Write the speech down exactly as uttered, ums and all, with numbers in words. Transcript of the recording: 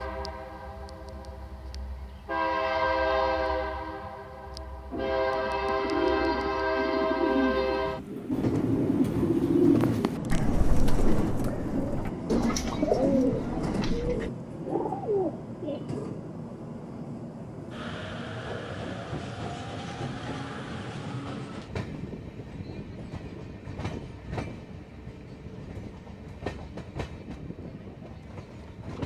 (no speech)